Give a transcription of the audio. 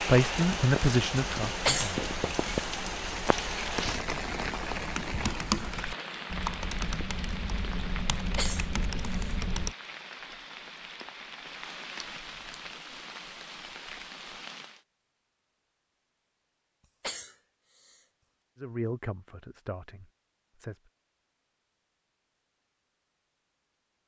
Place them in the position of trust. A real comfort at starting, says